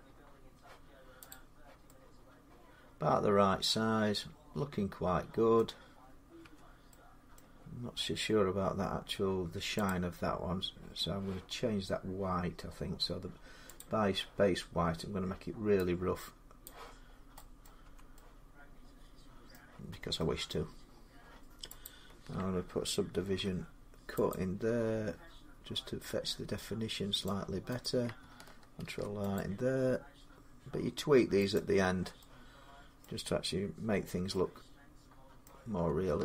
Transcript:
About the right size, looking quite good. I'm not so sure about that the shine of that one, so I'm going to change that white, I think. So the base white, I'm going to make it really rough because I wish to. I'm going to put a subdivision cut in there just to fetch the definition slightly better. Control R in there, but you tweak these at the end just to actually make things look more real.